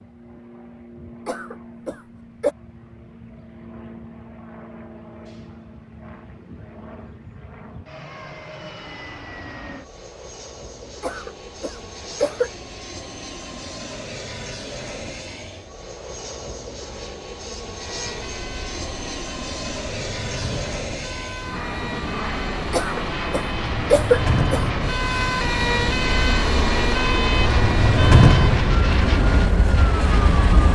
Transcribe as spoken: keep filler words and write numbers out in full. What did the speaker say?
(no speech)